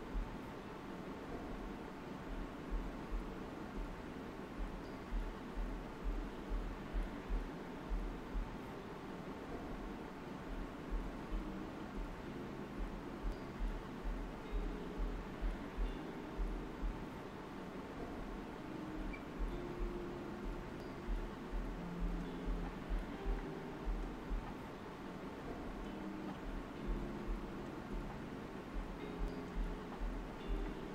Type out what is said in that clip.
(no speech)